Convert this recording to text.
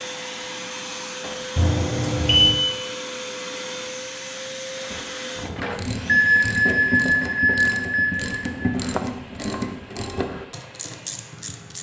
(no speech)